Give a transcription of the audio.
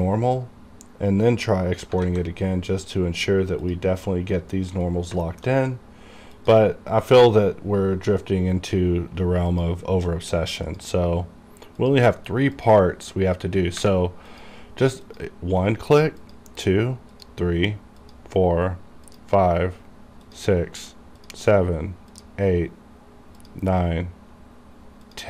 normal, and then try exporting it again just to ensure that we definitely get these normals locked in. But I feel that we're drifting into the realm of over obsession. So we only have 3 parts we have to do. So just 1 click, 2, 3, 4, 5, 6, 7, 8, 9, 10.